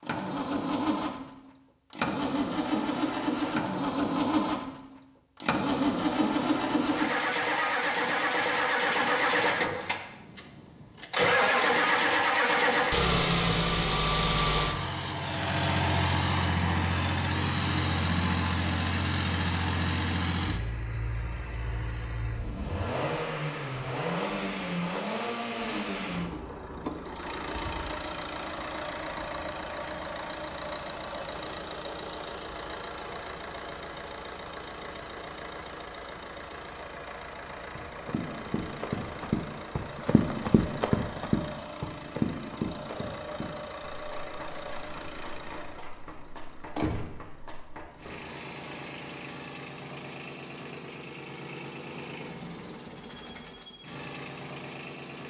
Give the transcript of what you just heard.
(no speech)